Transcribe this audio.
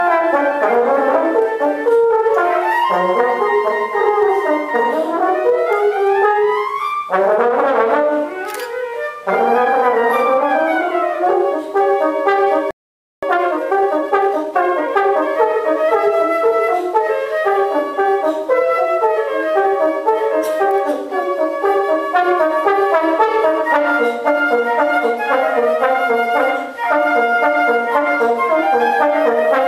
(no speech)